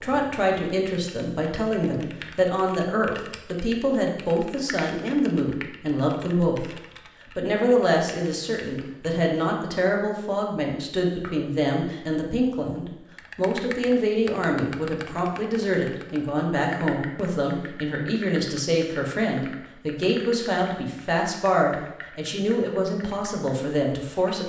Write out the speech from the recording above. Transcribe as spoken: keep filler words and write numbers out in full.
Trott tried to interest them by telling them that on the earth the people had both the sun and the moon, and loved them both; but nevertheless it is certain that had not the terrible Fog Bank stood between them and the Pink Land, most of the invading army would have promptly deserted and gone back home. With them, in her eagerness to save her friend, the gate was found to be fast barred, and she knew it was impossible for them to force a